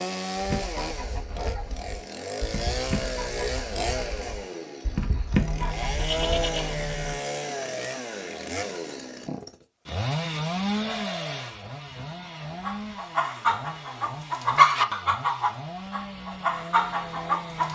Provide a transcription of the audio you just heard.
(no speech)